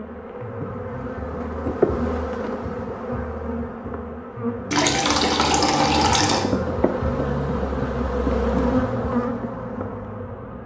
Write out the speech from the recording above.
(no speech)